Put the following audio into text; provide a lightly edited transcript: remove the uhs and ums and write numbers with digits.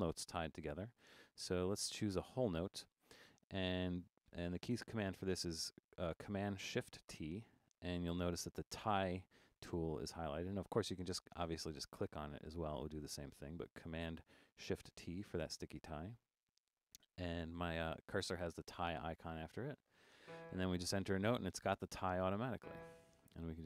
notes tied together. So let's choose a whole note, and the keys command for this is Command-Shift-T, and you'll notice that the tie tool is highlighted. And of course you can just obviously just click on it as well. It will do the same thing, but Command-Shift-T for that sticky tie. And my cursor has the tie icon after it. And then we just enter a note and it's got the tie automatically. And we can